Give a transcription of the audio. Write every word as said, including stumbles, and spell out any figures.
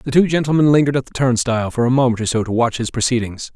The two gentlemen lingered at the turnstile for a moment or so to watch his proceedings.